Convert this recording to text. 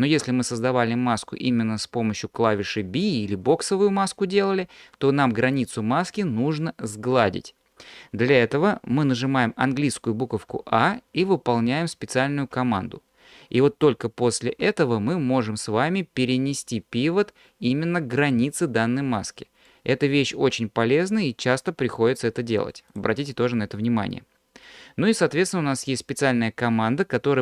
Но если мы создавали маску именно с помощью клавиши B или боксовую маску делали, то нам границу маски нужно сгладить. Для этого мы нажимаем английскую буковку А и выполняем специальную команду. И вот только после этого мы можем с вами перенести пивот именно к границе данной маски. Эта вещь очень полезна и часто приходится это делать. Обратите тоже на это внимание. Ну и, соответственно, у нас есть специальная команда, которая